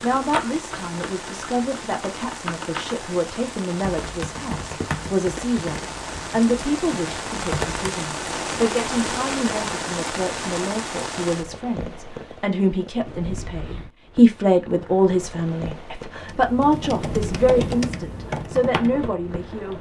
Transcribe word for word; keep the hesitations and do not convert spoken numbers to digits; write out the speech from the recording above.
Now about this time it was discovered that the captain of the ship who had taken Minella to his house was a Caesar, and the people wished to take him prisoner. But getting kindly notice from the clerk from the law court who were his friends, and whom he kept in his pay, he fled with all his family. But march off this very instant, so that nobody may hear